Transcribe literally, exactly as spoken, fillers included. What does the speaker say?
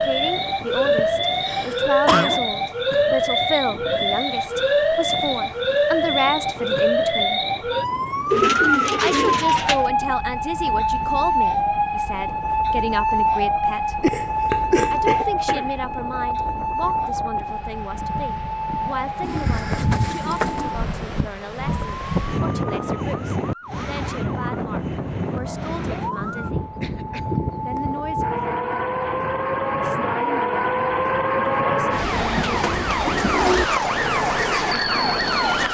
Katie, the oldest, was twelve years old. Little Phil, the youngest, was four, and the rest fitted in between. "I shall just go and tell Aunt Izzie what you called me," he said, getting up in a great pet. I don't think she had made up her mind what this wonderful thing was to be. While thinking about it, she often forgot to learn a lesson, or to lace her boots, and then she had a bad mark, or a scolding from Aunt Izzie. Then the noise of the hay began again, the snarling the raven, and the voice of the wind moved, until the whole house was filled with anger.